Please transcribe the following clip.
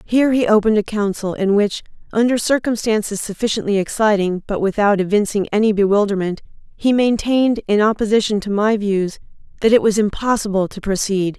Here he opened a council in which, under circumstances sufficiently exciting but without evincing any bewilderment, he maintained, in opposition to my views, that it was impossible to proceed,